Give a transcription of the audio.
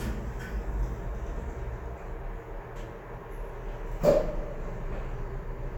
(no speech)